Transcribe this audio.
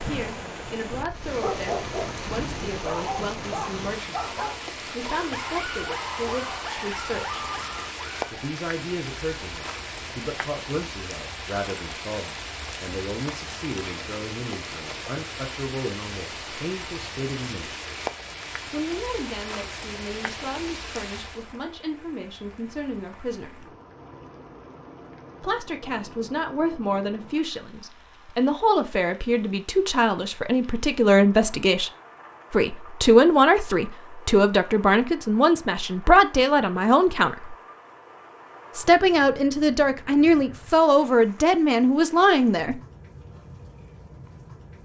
Here, in a broad thoroughfare, one steerboy welcomed some merchants. We found the sculptor for which we searched. But these ideas occurred to him. He but caught glimpses of, rather than saw them, and they only succeeded in throwing him into an untouchable and almost painful state of emotion. When we met again next evening, Miss Rodden was furnished with much information concerning our prisoner. Plaster cast was not worth more than a few shillings, and the whole affair appeared to be too childish for any particular investigation. 3, 2 and 1 are 3, 2 of Dr. Barnicot's and 1 smashed in broad daylight on my own counter. Stepping out into the dark, I nearly fell over a dead man who was lying there.